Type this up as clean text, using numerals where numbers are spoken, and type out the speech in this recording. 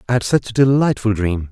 I had such a delightful dream.